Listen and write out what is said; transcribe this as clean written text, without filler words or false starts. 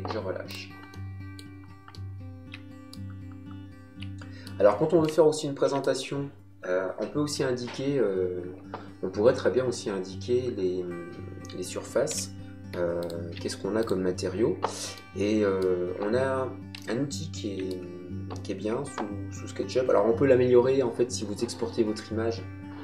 Je relâche. Alors quand on veut faire aussi une présentation, on peut aussi indiquer, on pourrait très bien aussi indiquer les surfaces, qu'est-ce qu'on a comme matériaux. Et on a un outil qui est bien sous SketchUp. Alors on peut l'améliorer en fait si vous exportez votre image